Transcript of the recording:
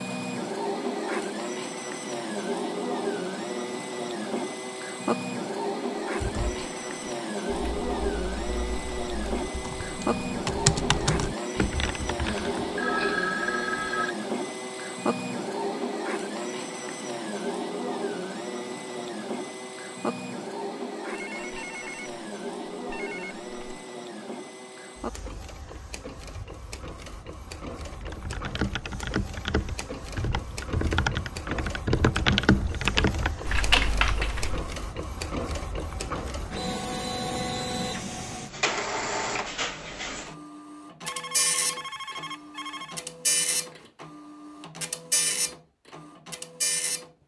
(no speech)